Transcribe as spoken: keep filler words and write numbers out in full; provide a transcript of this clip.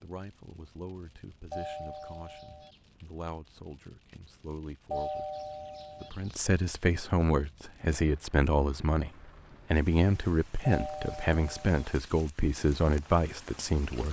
The rifle was lowered to a position of caution, and the loud soldier came slowly forward. The prince set his face homewards, as he had spent all his money, and he began to repent of having spent his gold pieces on advice that seemed worthless.